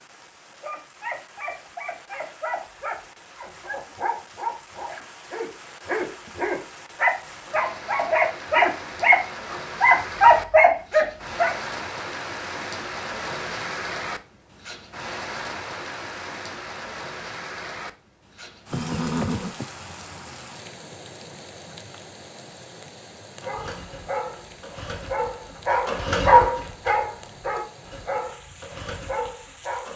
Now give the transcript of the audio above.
(no speech)